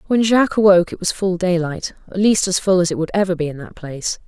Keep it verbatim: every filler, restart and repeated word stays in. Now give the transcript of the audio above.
When Jacques awoke, it was full daylight, at least as full as it would ever be in that place.